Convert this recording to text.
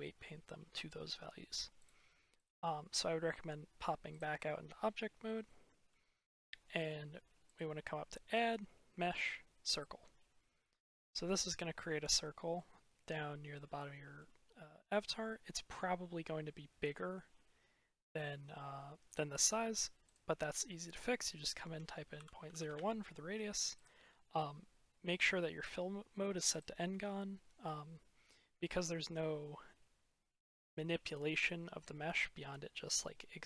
weight paint them to those values. So I would recommend popping back out into object mode, and we want to come up to add, mesh, circle. So this is going to create a circle down near the bottom of your avatar. It's probably going to be bigger than the size, but that's easy to fix. You just come in, type in 0.01 for the radius. Make sure that your fill mode is set to Ngon. Because there's no manipulation of the mesh beyond it just like